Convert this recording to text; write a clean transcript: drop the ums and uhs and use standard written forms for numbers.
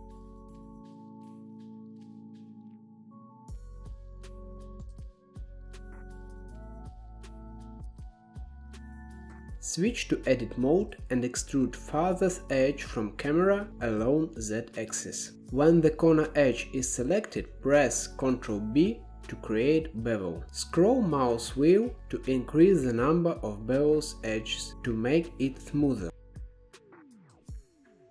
Switch to edit mode and extrude farthest edge from camera along Z-axis. When the corner edge is selected, press Ctrl B to create bevel. Scroll mouse wheel to increase the number of bevel's edges to make it smoother.